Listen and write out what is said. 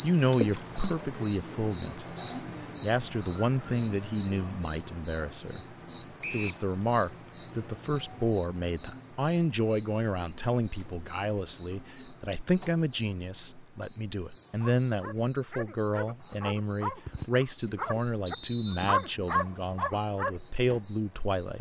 You know you're perfectly effulgent." He asked her the one thing that he knew might embarrass her. It was the remark that the first bore made to "I enjoy going around telling people guilelessly that I think I'm a genius. Let me do it." And then that wonderful girl and Amory raced to the corner like two mad children gone wild with pale blue twilight.